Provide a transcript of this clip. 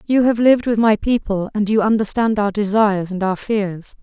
You have lived with my people and you understand our desires and our fears.